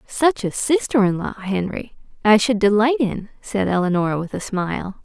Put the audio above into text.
"Such a sister-in-law, Henry, I should delight in," said Eleanor with a smile.